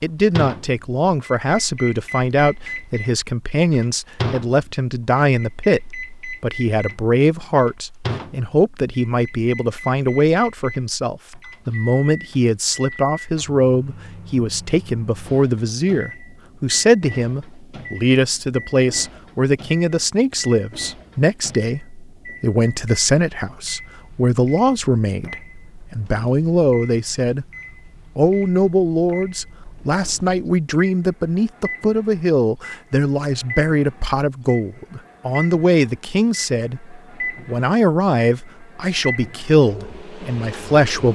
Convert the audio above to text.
It did not take long for Hassebu to find out that his companions had left him to die in the pit, but he had a brave heart and hoped that he might be able to find a way out for himself. The moment he had slipped off his robe, he was taken before the vizier, who said to him, "Lead us to the place where the king of the snakes lives." Next day, they went to the Senate house, where the laws were made, and bowing low, they said, "O noble lords, last night we dreamed that beneath the foot of a hill there lies buried a pot of gold." On the way, the king said, "When I arrive, I shall be killed, and my flesh will